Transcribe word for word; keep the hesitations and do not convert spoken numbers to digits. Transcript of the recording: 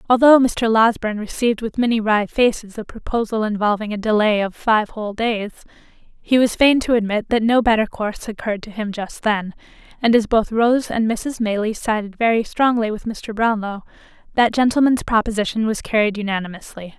Although Mister Losberne received with many wry faces a proposal involving a delay of five whole days, he was fain to admit that no better course occurred to him just then, and as both Rose and Missus Maylie sided very strongly with Mister Brownlow, that gentleman's proposition was carried unanimously.